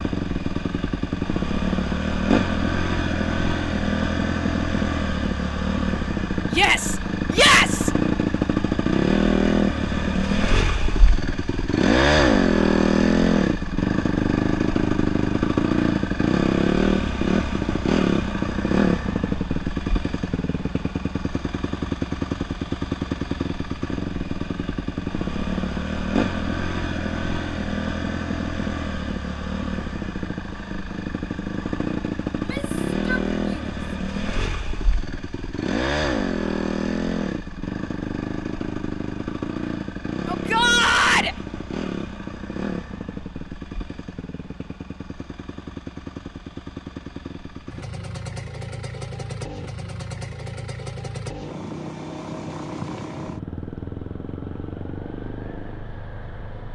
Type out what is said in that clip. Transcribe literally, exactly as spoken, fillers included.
Yes! Yes!